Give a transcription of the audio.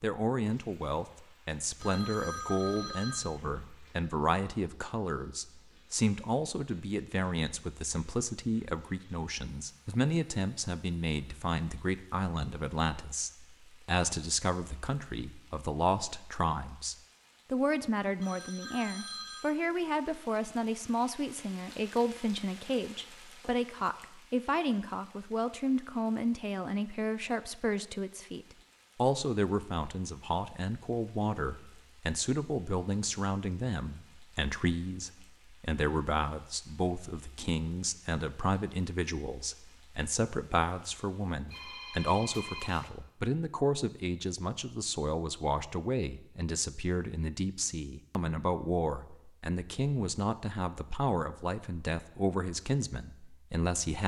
Their oriental wealth and splendor of gold and silver and variety of colors seemed also to be at variance with the simplicity of Greek notions, as many attempts have been made to find the great island of Atlantis, as to discover the country of the lost tribes. The words mattered more than the air, for here we had before us not a small sweet singer, a goldfinch in a cage, but a cock, a fighting cock with well-trimmed comb and tail and a pair of sharp spurs to its feet. Also there were fountains of hot and cold water, and suitable buildings surrounding them, and trees, and there were baths both of the kings and of private individuals, and separate baths for women, and also for cattle. But in the course of ages much of the soil was washed away, and disappeared in the deep sea, and about war, and the king was not to have the power of life and death over his kinsmen, unless he had